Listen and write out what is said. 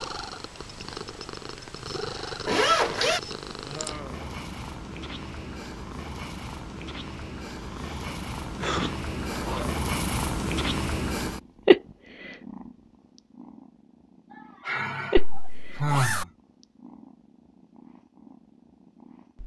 (no speech)